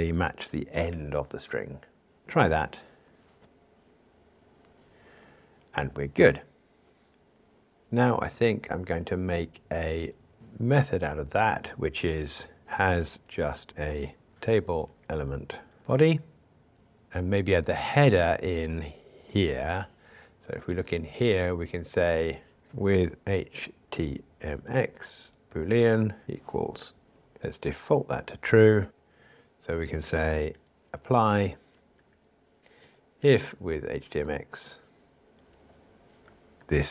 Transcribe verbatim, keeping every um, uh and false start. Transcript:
They match the end of the string. Try that. And we're good. Now I think I'm going to make a method out of that, which is has just a table element body, and maybe add the header in here. So if we look in here, we can say with H T M X boolean equals, let's default that to true. So we can say apply if with H T M X this